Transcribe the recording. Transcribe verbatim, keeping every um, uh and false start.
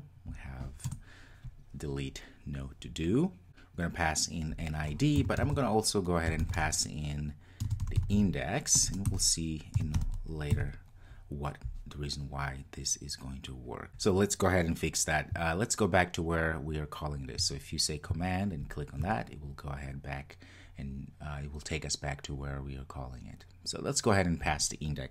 we have delete no to do. We're going to pass in an I D, but I'm going to also go ahead and pass in the index, and we'll see in later what the reason why this is going to work. So let's go ahead and fix that. Uh, let's go back to where we are calling this. So if you say command and click on that, it will go ahead back and uh, it will take us back to where we are calling it. So let's go ahead and pass the index